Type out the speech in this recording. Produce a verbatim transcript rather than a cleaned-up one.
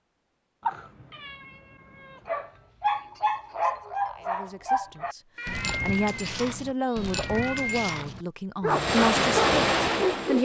of his existence, and he had to face it alone with all the world looking on. Master Split, and